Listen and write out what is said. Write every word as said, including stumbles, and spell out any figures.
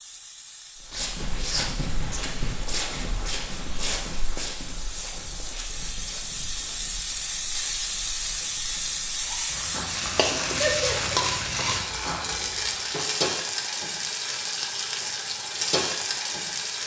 (no speech)